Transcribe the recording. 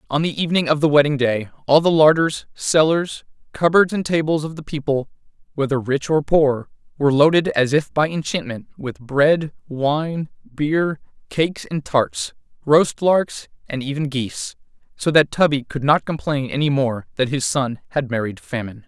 On the evening of the wedding day, all the larders, cellars, cupboards, and tables of the people, whether rich or poor, were loaded as if by enchantment with bread, wine, beer, cakes and tarts, roast larks, and even geese, so that Tubby could not complain any more that his son had married Famine.